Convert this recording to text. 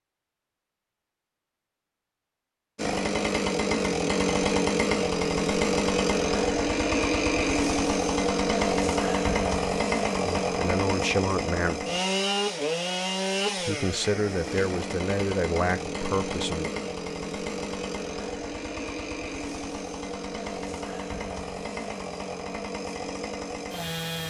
Nonchalant manner. He considered that there was denoted a lack of purpose in it.